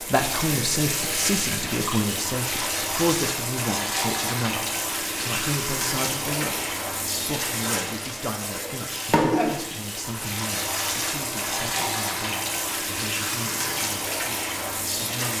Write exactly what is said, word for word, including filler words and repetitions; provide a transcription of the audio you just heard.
That coin of safety, ceasing to be a coin of safety, caused us to move on in search of another. So I came upon Sergeant O'Rourke. What in the world was this dynamite finish? I was doing something more. It seemed to be something more. It was a